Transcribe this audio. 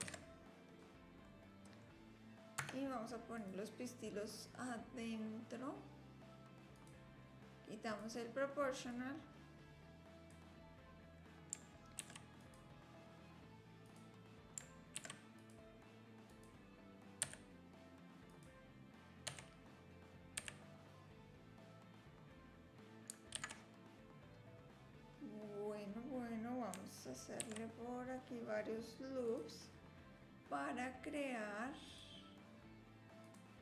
Y vamos a poner los pistilos adentro. Quitamos el proportional. Bueno, vamos a hacerle por aquí varios loops para crear